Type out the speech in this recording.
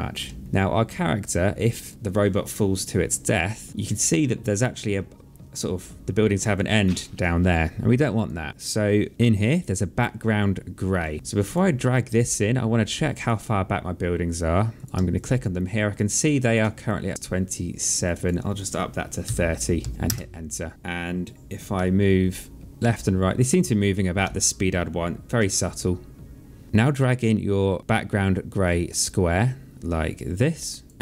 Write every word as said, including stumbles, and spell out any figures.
much. Now our character, if the robot falls to its death, you can see that there's actually a sort of, the buildings have an end down there, and we don't want that. So in here, there's a background grey. So before I drag this in, I want to check how far back my buildings are. I'm going to click on them here. I can see they are currently at twenty-seven. I'll just up that to thirty and hit enter. And if I move left and right, they seem to be moving about the speed I'd want. Very subtle. Now drag in your background grey square like this.